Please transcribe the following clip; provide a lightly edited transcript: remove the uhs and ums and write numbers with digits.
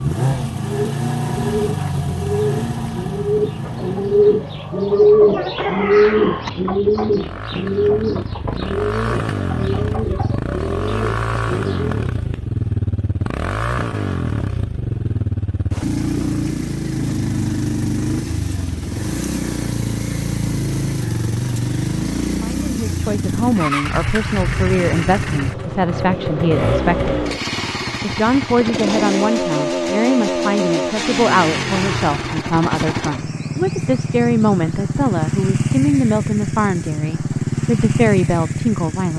Choice of homeowning or personal career investment the satisfaction he had expected. If John forges ahead on one count, Mary must find an acceptable outlet for herself on some other front. It was at this scary moment that Stella, who was skimming the milk in the farm dairy, heard the ferry bell tinkle violently.